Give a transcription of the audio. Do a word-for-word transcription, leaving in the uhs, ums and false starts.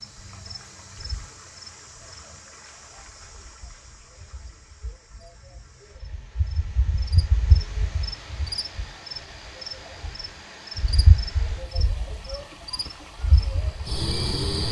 (no speech)